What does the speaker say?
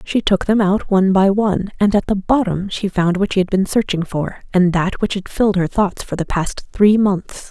She took them out one by one, and at the bottom she found what she had been searching for, and that which had filled her thoughts for the past 3 months.